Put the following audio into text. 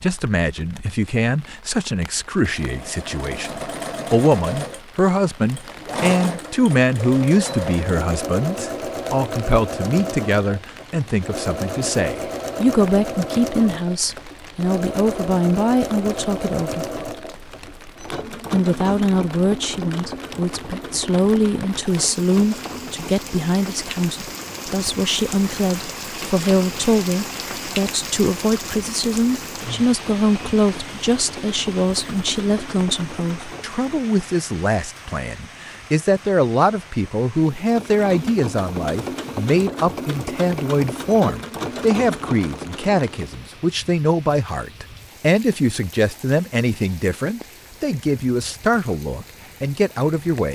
Just imagine, if you can, such an excruciating situation. A woman, her husband, and two men who used to be her husbands, all compelled to meet together and think of something to say. You go back and keep in the house, and I'll be over by and by and we'll talk it over. And without another word she walked back slowly into his saloon to get behind its counter. Thus was she unclad, for Harold told her that to avoid criticism she must go home clothed just as she was when she left Lonesome Cove. Trouble with this last plan is that there are a lot of people who have their ideas on life made up in tabloid form. They have creeds and catechisms which they know by heart. And if you suggest to them anything different, they give you a startled look and get out of your way.